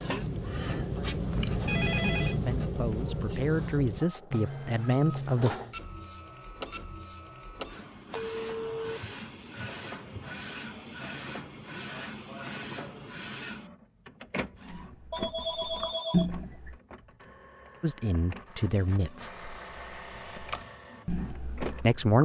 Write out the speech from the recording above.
Many foes prepared to resist the advance of the into their midst. Next morning,